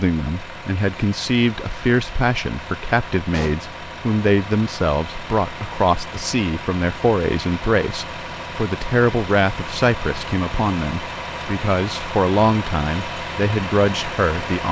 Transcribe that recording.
them, and had conceived a fierce passion for captive maids whom they themselves brought across the sea from their forays in Thrace. For the terrible wrath of Cypris came upon them, because for a long time they had grudged her the